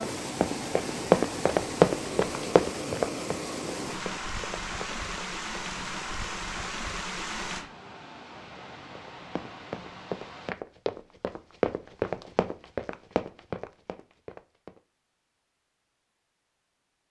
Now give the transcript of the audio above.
(no speech)